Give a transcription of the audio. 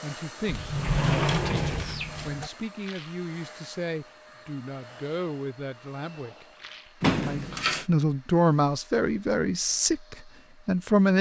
and to think not to teach us. When speaking of you used to say, "Do not go with that Lamp-wick." My little Dormouse very, very sick, and from an